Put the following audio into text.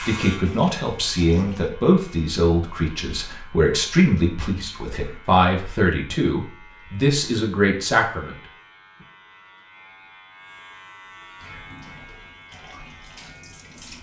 Dickie could not help seeing that both these old creatures were extremely pleased with him. 532. This is a great sacrament.